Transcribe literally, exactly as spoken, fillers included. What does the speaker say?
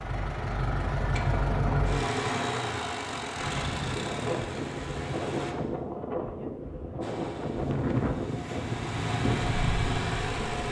(no speech)